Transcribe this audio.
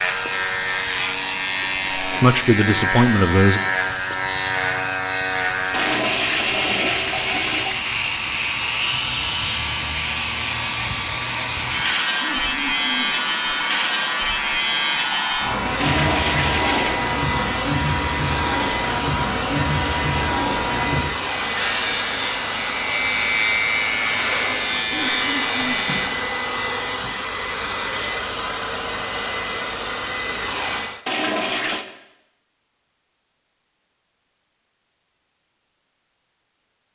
much to the disappointment of those